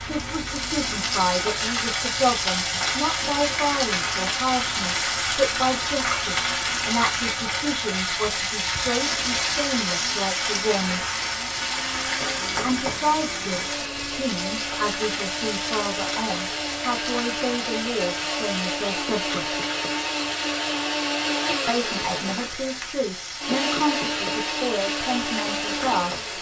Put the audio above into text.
This was the signify that he was to flog them, not by violence or harshness, but by justice, and that his decisions were to be straight and stainless like the wand. And besides this, kings, as we shall see farther on, had to obey the laws same as their subjects. Away from Edna had proved true. No consequences spoiled continental class,